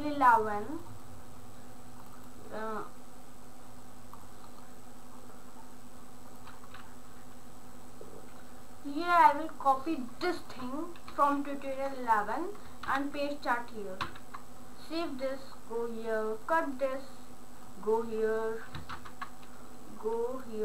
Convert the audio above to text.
11 here I will copy this thing from tutorial 11 and paste that here. Save this, go here, cut this, go here, go here.